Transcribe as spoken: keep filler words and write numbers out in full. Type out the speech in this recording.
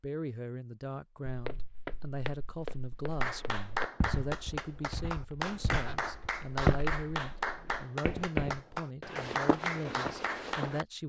bury her in the dark ground, and they had a coffin of glass made, so that she could be seen from all sides, and they laid her in it, and wrote her name upon it in golden letters, and that she